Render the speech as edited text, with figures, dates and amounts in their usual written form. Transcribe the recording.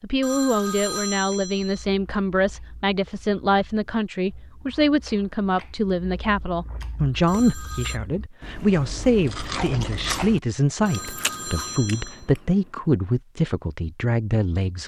The people who owned it were now living in the same cumbrous, magnificent life in the country, which they would soon come up to live in the capital. "John," he shouted, "we are saved. The English fleet is in sight." The food that they could with difficulty drag their legs